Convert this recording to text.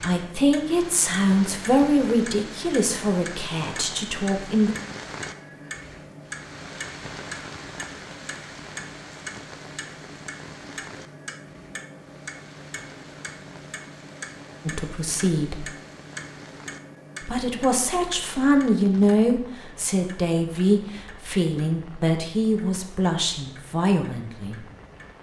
I think it sounds very ridiculous for a cat to talk in... to proceed. But it was such fun, you know, said Davy, feeling that he was blushing violently.